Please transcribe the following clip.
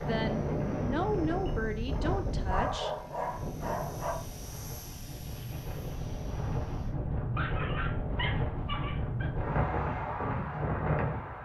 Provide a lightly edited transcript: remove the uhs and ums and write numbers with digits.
then no, birdie, don't touch.